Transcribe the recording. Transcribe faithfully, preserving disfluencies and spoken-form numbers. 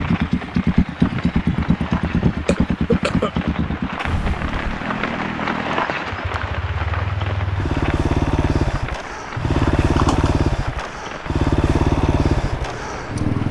(no speech)